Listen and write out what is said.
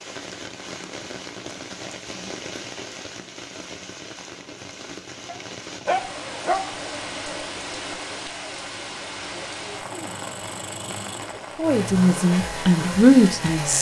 Oh, it is a rudeness.